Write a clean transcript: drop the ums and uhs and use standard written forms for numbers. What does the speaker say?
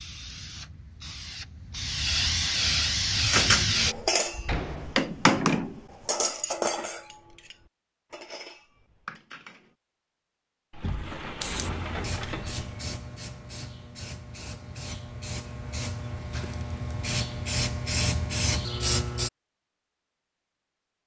(no speech)